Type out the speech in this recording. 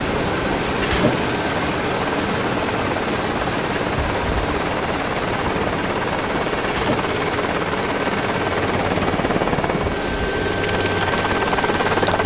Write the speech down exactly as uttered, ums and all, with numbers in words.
(no speech)